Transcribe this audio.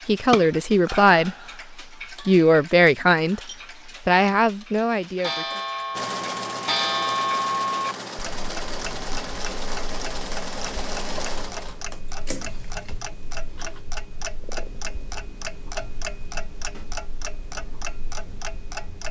He colored as he replied, "You are very kind, but I have no idea of..."